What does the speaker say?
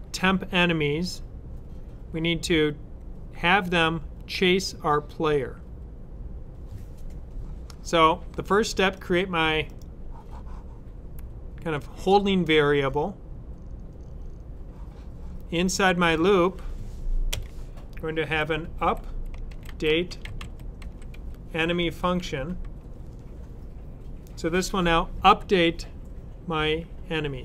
temp enemies, we need to have them chase our player. So the first step, create my kind of holding variable. Inside my loop, I'm going to have an update enemy function. So this will now update my enemies.